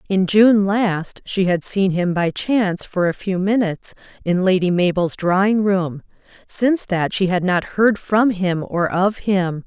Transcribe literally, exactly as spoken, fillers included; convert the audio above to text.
In June last, she had seen him by chance for a few minutes in Lady Mabel's drawing-room. Since that, she had not heard from him or of him.